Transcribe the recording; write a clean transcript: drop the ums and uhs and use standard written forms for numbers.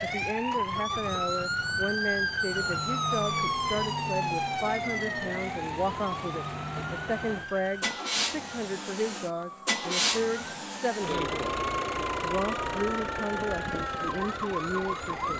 At the end of half an hour, one man stated that his dog could start a sled with 500 pounds and walk off with it. A second bragged 600 for his dog, and a third 700. Ross drew his convalescent into a near-existent